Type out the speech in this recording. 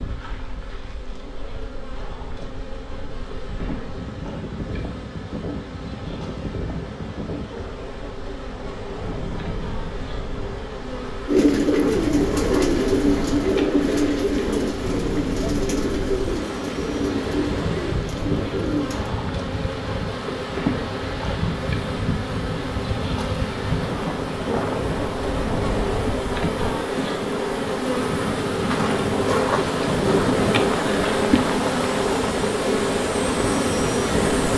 (no speech)